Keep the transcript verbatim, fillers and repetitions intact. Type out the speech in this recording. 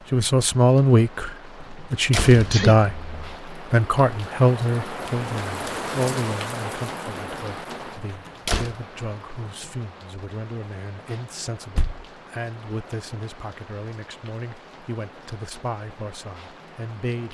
She was so small and weak that she feared to die. Then Carton held her, held her all the way and comforted her the fear of a drug whose fumes would render a man insensible. And with this in his pocket early next morning, he went to the spy Barsad and bade